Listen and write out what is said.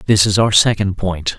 This is our second point.